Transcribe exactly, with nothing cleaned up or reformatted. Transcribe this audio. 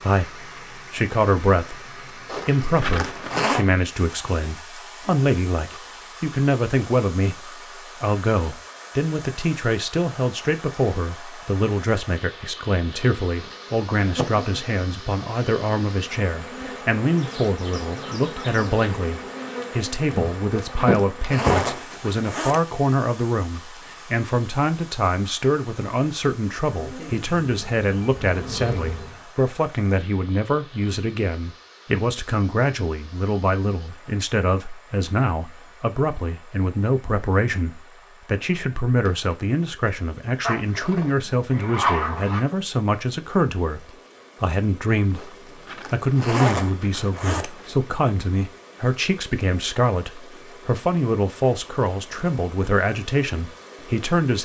I..." She caught her breath. "Improper," she managed to exclaim. "Unladylike. You can never think well of me. I'll go." Then with the tea tray still held straight before her, the little dressmaker exclaimed tearfully, while Grannis dropped his hands upon either arm of his chair, and leaning forward a little, looked at her blankly. His table, with its pile of pamphlets, was in a far corner of the room, and from time to time, stirred with an uncertain trouble, he turned his head and looked at it sadly, reflecting that he would never use it again. It was to come gradually, little by little, instead of, as now, abruptly and with no preparation. That she should permit herself the indiscretion of actually intruding herself into his room had never so much as occurred to her. "I hadn't dreamed. I couldn't believe you would be so good, so kind to me." Her cheeks became scarlet. Her funny little false curls trembled with her agitation. He turned his